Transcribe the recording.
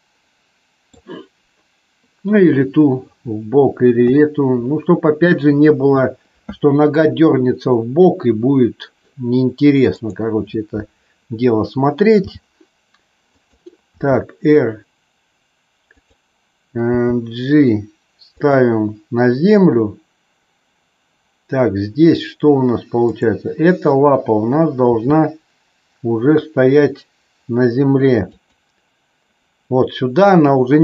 Ну или ту в бок, или эту, ну чтобы опять же не было, что нога дернется в бок и будет неинтересно, короче, это дело смотреть. Так, R, G ставим на землю. Так, здесь что у нас получается? Эта лапа у нас должна уже стоять на земле. Вот сюда она уже